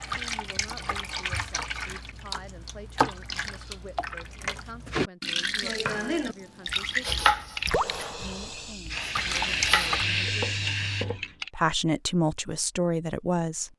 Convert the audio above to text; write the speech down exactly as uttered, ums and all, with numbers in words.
You will not leave for yourself. Eat pride and play truant with Mister Whitford, and consequently you are proud of your country's history. Passionate, tumultuous story that it was.